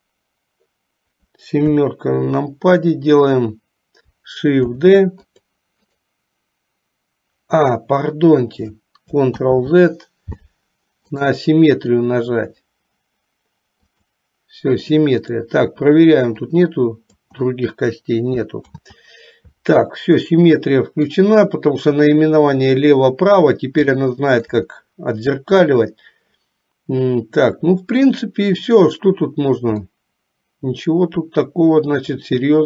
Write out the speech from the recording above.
Семерка на нампаде. Делаем Shift-D. Пардоньте. Ctrl-Z. На асимметрию нажать. Все, симметрия. Так, проверяем. Тут нету других костей. Нету. Так, все, симметрия включена, потому что наименование лево-право. Теперь она знает, как отзеркаливать. Так, ну в принципе и все. Что тут можно? Ничего тут такого, значит, серьезного.